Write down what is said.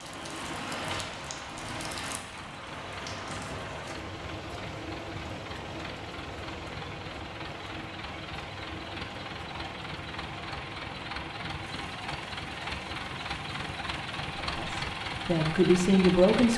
Then could be seeing the broken